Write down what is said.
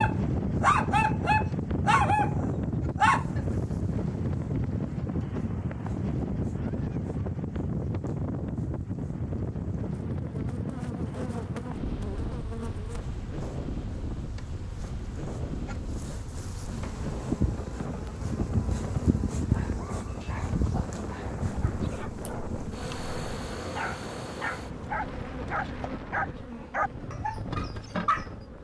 (no speech)